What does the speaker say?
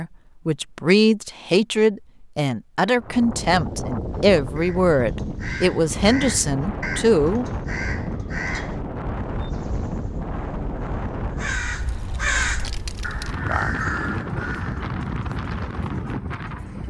which breathed hatred and utter contempt in every word. It was Henderson, too,